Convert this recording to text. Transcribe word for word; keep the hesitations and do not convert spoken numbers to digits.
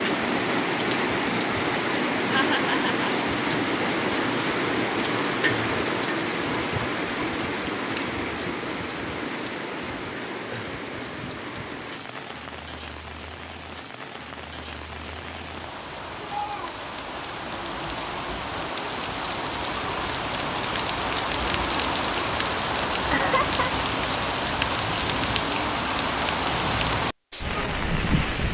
(no speech)